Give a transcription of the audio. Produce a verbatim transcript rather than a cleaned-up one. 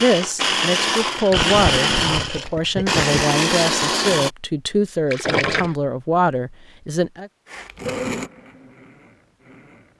This, mixed with cold water in the proportion of a wine glass of syrup to two-thirds of a tumbler of water, is an excellent